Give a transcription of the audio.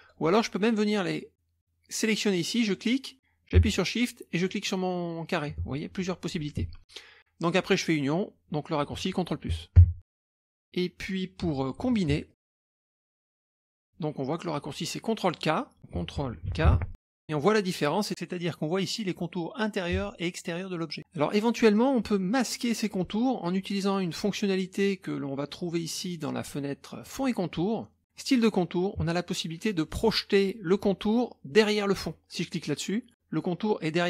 Ou alors je peux même venir les sélectionner ici, je clique, j'appuie sur Shift et je clique sur mon carré. Vous voyez, plusieurs possibilités. Donc après je fais union, donc le raccourci CTRL+. Et puis pour combiner, donc on voit que le raccourci c'est CTRL-K, et on voit la différence, c'est-à-dire qu'on voit ici les contours intérieurs et extérieurs de l'objet. Alors éventuellement on peut masquer ces contours en utilisant une fonctionnalité que l'on va trouver ici dans la fenêtre fond et contour. Style de contour, on a la possibilité de projeter le contour derrière le fond. Si je clique là-dessus, le contour est derrière